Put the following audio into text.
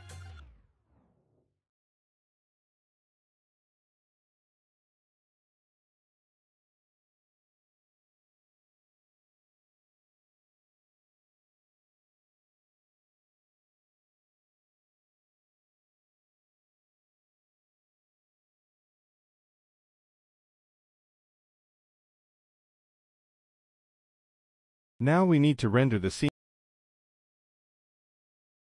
Now we need to render the scene.